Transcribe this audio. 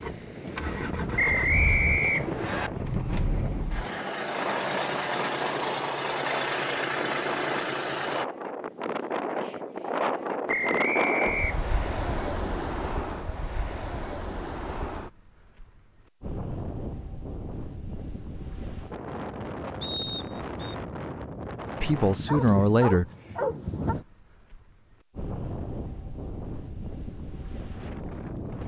People sooner or later